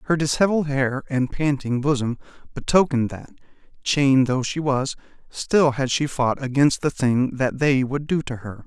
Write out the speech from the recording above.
Her disheveled hair and panting bosom betokened that, chained though she was, still had she fought against the thing that they would do to her.